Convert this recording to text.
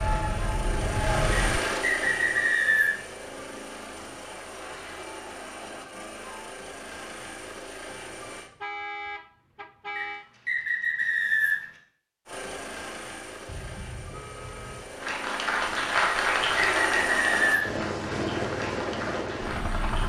(no speech)